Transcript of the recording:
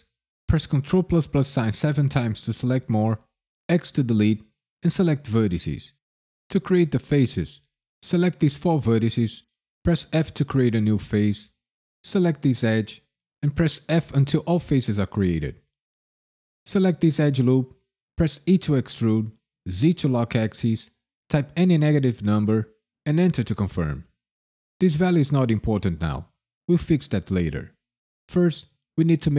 Press Ctrl++ sign 7 times to select more, X to delete, and select vertices. To create the faces, select these 4 vertices, press F to create a new face, select this edge, and press F until all faces are created. Select this edge loop, press E to extrude, Z to lock axes, type any negative number, and enter to confirm. This value is not important now, we'll fix that later. First, we need to make